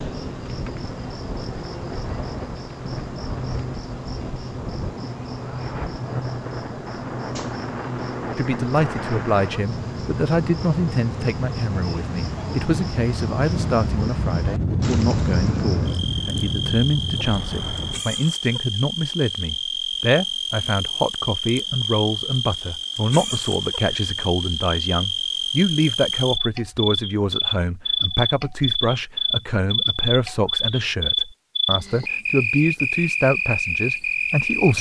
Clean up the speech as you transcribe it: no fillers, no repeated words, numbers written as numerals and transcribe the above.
To be delighted to oblige him, but that I did not intend to take my camera with me. It was a case of either starting on a Friday or not going at all, and he determined to chance it. My instinct had not misled me. There I found hot coffee and rolls and butter. Well, not the sort that catches a cold and dies young. You leave that cooperative stores of yours at home and pack up a toothbrush, a comb, a pair of socks and a shirt. Master to abuse the 2 stout passengers, and he also